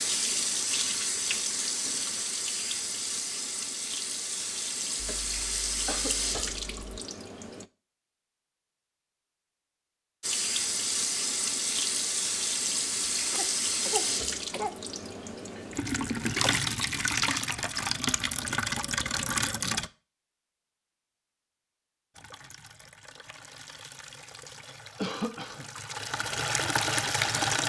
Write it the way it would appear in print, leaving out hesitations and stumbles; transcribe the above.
(no speech)